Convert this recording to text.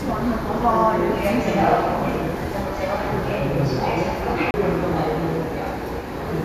(no speech)